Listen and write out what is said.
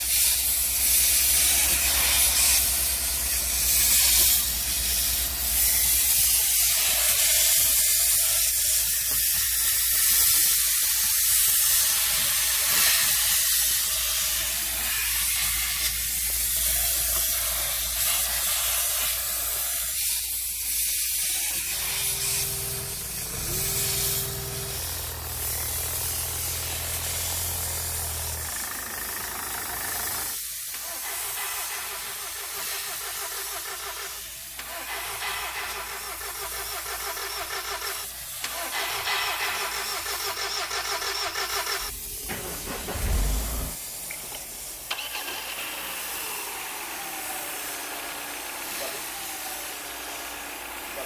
(no speech)